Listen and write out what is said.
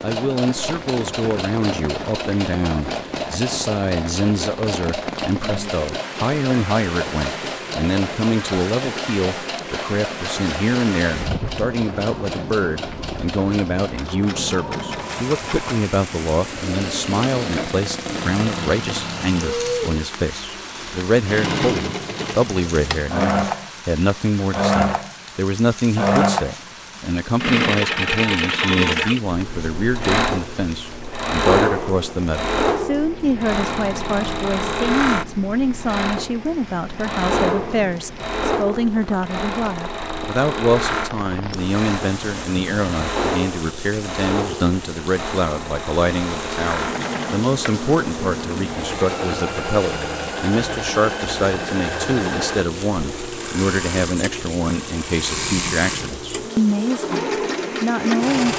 I will in circles go around you, up and down, this side, then the other, and presto, higher and higher it went, and then coming to a level keel, the craft was sent here and there, darting about like a bird, and going about in huge circles. He looked quickly about the loft, and then a smile replaced the frown of righteous anger on his face. The red-haired Pole, doubly red-haired now, had nothing more to say. There was nothing he could say, and accompanied by his companions, he made a bee-line for the rear gate in the fence and darted across the meadow. Soon he heard his wife's harsh voice singing its morning song as she went about her household affairs, scolding her daughter the while. Without loss of time, the young inventor and the aeronaut began to repair the damage done to the Red Cloud by colliding with the tower. The most important part to reconstruct was the propeller, and Mr. Sharp decided to make 2 instead of 1, in order to have an extra one in case of future accidents. Amazement, not knowing